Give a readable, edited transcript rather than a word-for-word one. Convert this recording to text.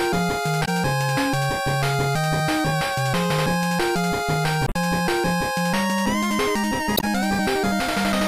(no speech)